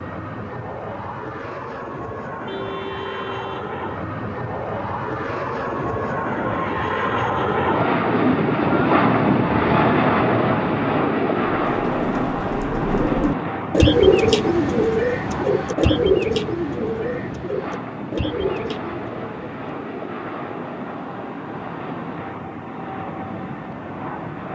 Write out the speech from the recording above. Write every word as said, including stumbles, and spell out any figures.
(no speech)